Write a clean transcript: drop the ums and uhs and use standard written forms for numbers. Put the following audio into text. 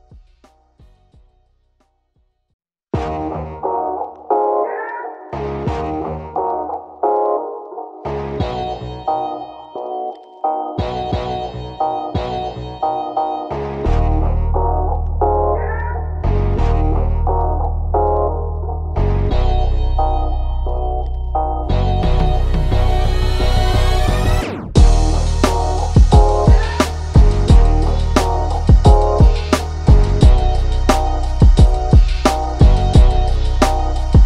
(no speech)